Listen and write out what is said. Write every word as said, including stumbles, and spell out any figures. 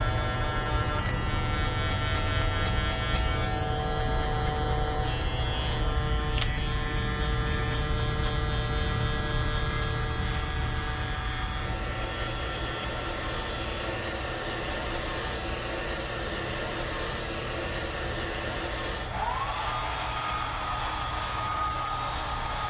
(no speech)